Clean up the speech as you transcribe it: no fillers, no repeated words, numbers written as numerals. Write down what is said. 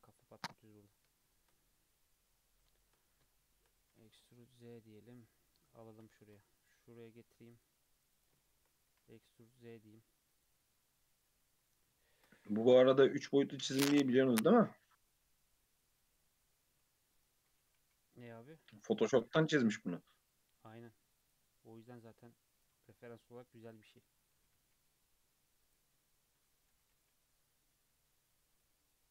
kafa patlatıyoruz burada. Extrude Z diyelim. Alalım şuraya. Şuraya getireyim. Extrude Z diyeyim. Bu arada 3 boyutlu çizim diye biliyorsunuz değil mi? Ne abi? Photoshop'tan çizmiş bunu. Aynen. O yüzden zaten referans olarak güzel bir şey.